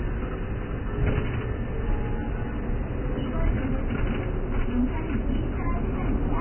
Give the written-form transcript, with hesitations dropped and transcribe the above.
(no speech)